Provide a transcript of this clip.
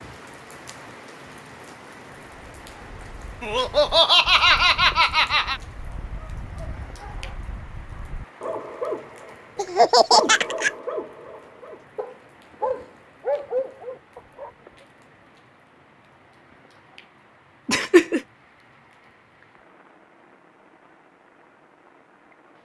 (no speech)